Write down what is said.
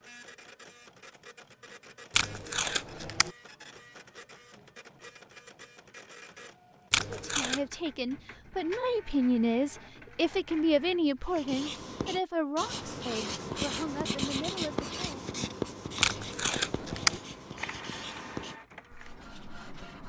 I have taken, but my opinion is, if it can be of any importance, that if a rock's eggs were hung up in the middle of the